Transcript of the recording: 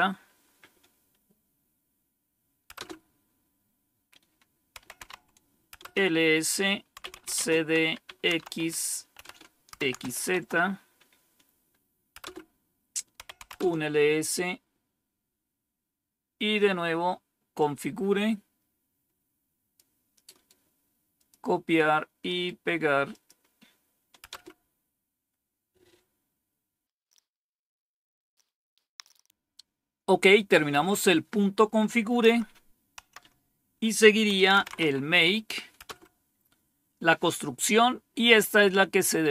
ls cdx xz, un ls y de nuevo configure, copiar y pegar. Ok, terminamos el punto configure y seguiría el make, la construcción, y esta es la que se